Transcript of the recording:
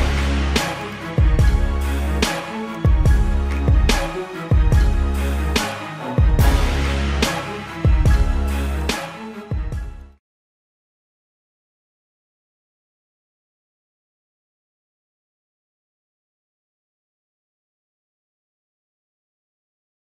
(no speech)